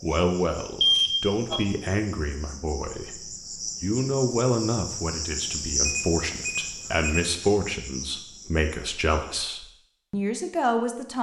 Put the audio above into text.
Well, don't be angry, my boy. You know well enough what it is to be unfortunate, and misfortunes make us jealous. Years ago was the time